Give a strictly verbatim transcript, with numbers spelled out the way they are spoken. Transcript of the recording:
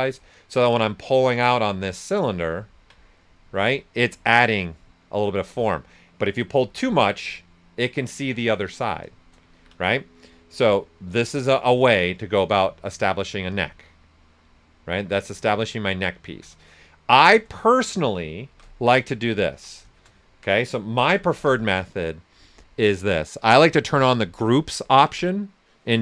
so that when I'm pulling out on this cylinder, right, it's adding a little bit of form. But if you pull too much, it can see the other side, right? So this is a, a way to go about establishing a neck, right? That's establishing my neck piece. I personally like to do this, okay? So my preferred method is this. I like to turn on the groups option